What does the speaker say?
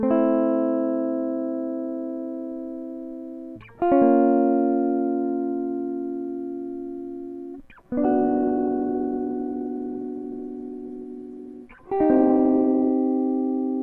(no speech)